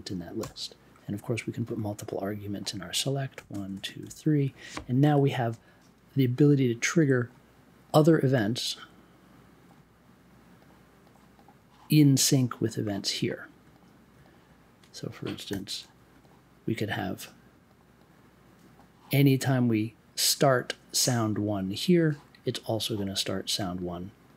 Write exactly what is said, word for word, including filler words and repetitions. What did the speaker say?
in that list. And of course we can put multiple arguments in our select, one, two, three, and now we have the ability to trigger other events in sync with events here. So for instance, we could have anytime we start sound one here, it's also going to start sound one